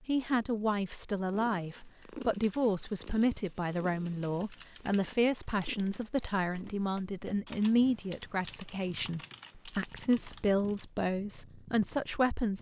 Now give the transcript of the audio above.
He had a wife still alive, but divorce was permitted by the Roman law, and the fierce passions of the tyrant demanded an immediate gratification. Axes, bills, bows, and such weapons